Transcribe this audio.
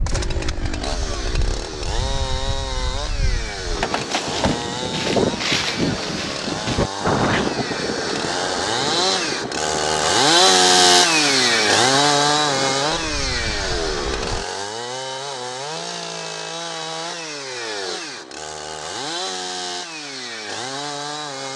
(no speech)